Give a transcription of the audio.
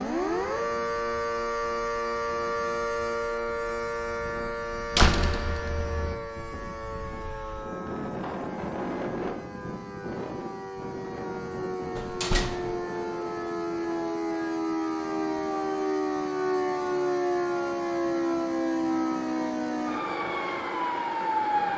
(no speech)